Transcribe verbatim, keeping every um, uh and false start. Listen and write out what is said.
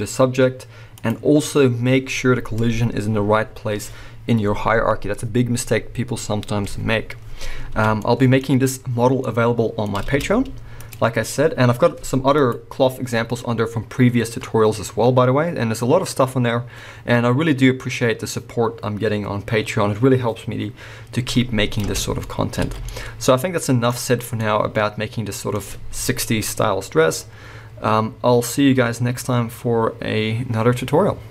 the subject, and also make sure the collision is in the right place in your hierarchy. That's a big mistake people sometimes make. Um, I'll be making this model available on my Patreon, like I said, and I've got some other cloth examples on there from previous tutorials as well, by the way, and there's a lot of stuff on there, and I really do appreciate the support I'm getting on Patreon. It really helps me to keep making this sort of content. So I think that's enough said for now about making this sort of sixties style dress. Um, I'll see you guys next time for a, another tutorial.